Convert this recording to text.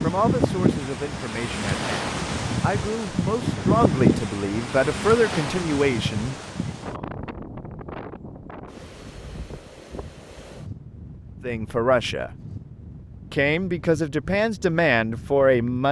From all the sources of information at hand, I grew most strongly to believe that a further continuation thing for Russia came because of Japan's demand for a